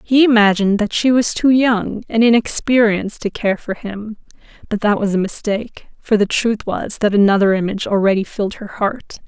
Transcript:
He imagined that she was too young and inexperienced to care for him, but that was a mistake, for the truth was that another image already filled her heart,